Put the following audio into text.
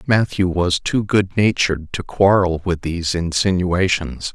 Matthew was too good-natured to quarrel with these insinuations.